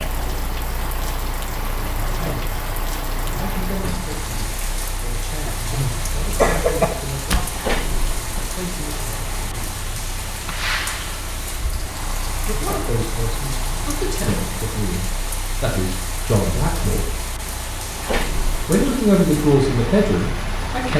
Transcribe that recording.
That is, John Blackmore. When looking over the drawers in the bedroom, I came